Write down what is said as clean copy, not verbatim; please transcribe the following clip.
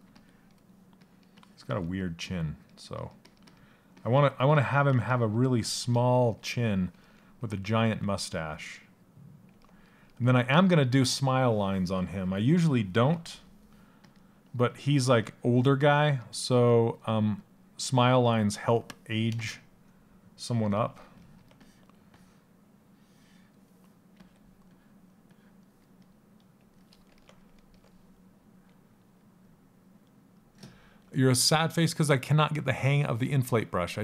He's got a weird chin, so I want to have him have a really small chin with a giant mustache. And then I am going to do smile lines on him. I usually don't, but he's like older guy, so smile lines help age someone up. You're a sad face because I cannot get the hang of the inflate brush.